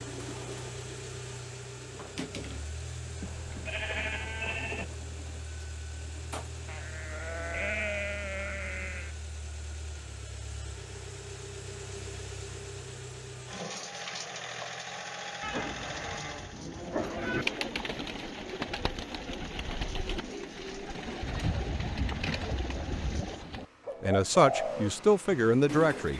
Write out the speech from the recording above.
And as such, you still figure in the directory,